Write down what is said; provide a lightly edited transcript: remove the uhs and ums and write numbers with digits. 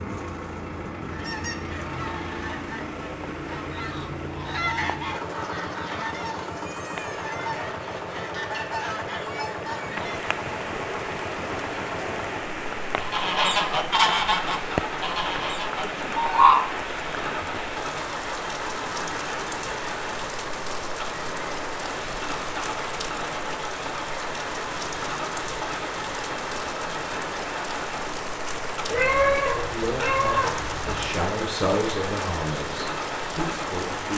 The shallow sighs of the Bahamas, peaceful